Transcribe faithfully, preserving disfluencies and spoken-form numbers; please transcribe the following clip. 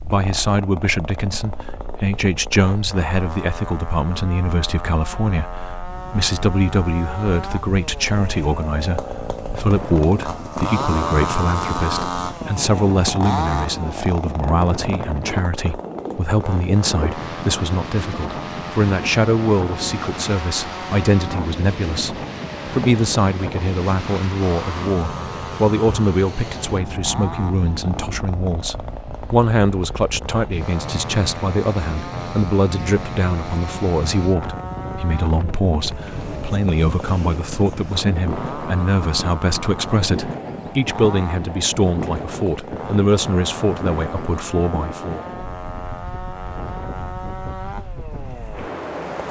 By his side were Bishop Dickinson, H H Jones, the head of the ethical department in the University of California, Missus W W Hurd, the great charity organizer, Philip Ward, the equally great philanthropist, and several lesser luminaries in the field of morality and charity. With help on the inside, this was not difficult, for in that shadow world of Secret Service, identity was nebulous. From either side we could hear the rattle and roar of war, while the automobile picked its way through smoking ruins and tottering walls. One hand was clutched tightly against his chest by the other hand, and the blood dripped down upon the floor as he walked. He made a long pause, plainly overcome by the thought that was in him, and nervous how best to express it. Each building had to be stormed like a fort, and the mercenaries fought their way upward floor by floor.